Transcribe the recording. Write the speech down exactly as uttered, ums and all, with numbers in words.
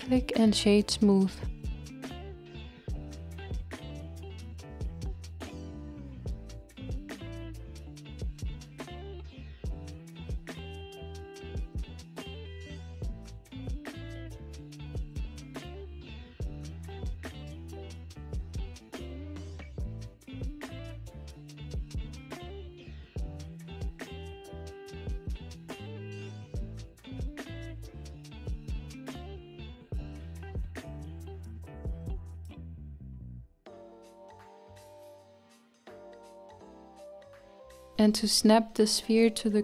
Click and shade smooth. And to snap the sphere to the